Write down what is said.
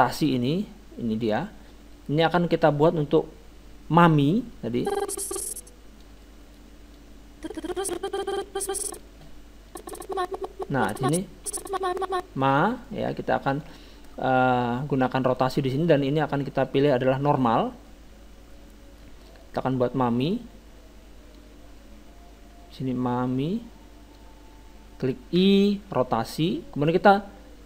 ini dia. Ini akan kita buat untuk mami tadi. Nah, sini ya, kita akan gunakan rotasi di sini, dan ini akan kita pilih adalah normal. Kita akan buat mami. Sini mami. Klik I, rotasi. Kemudian kita